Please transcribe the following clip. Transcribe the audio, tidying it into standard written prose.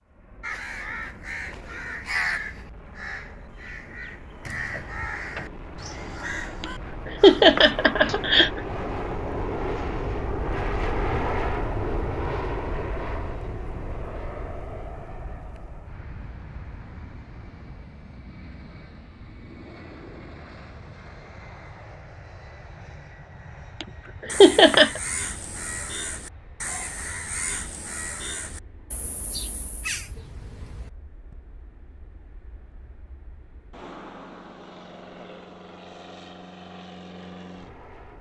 (no speech)